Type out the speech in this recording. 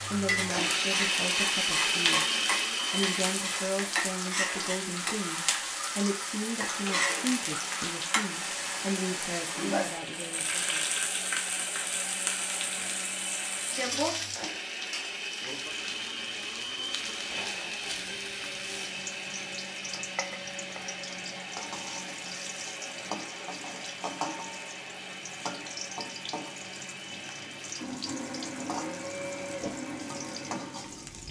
and then the monster beside the cup of tea, and began to furl stones at the golden king, and it seemed that he might sink it in the sea, and leave her asleep without rain. Tiempo.